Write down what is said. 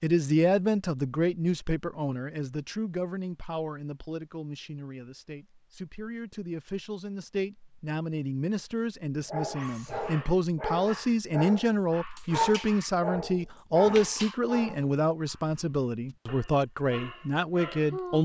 It is the advent of the great newspaper owner as the true governing power in the political machinery of the state, superior to the officials in the state, nominating ministers and dismissing them, imposing policies, and in general, usurping sovereignty, all this secretly and without responsibility. We're thought gray, not wicked, only